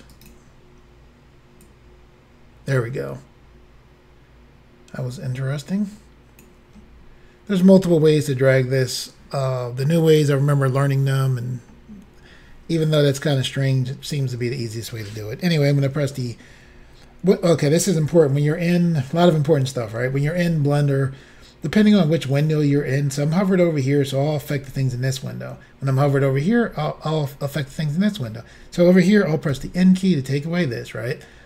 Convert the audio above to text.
There we go. That was interesting. There's multiple ways to drag this. The new ways, I remember learning them, and even though that's kind of strange, it seems to be the easiest way to do it. Anyway, I'm going to press the... Okay, this is important. When you're in... A lot of important stuff, right? When you're in Blender, depending on which window you're in, so I'm hovered over here, so I'll affect the things in this window. When I'm hovered over here, I'll affect the things in this window. So over here, I'll press the N key to take away this, right?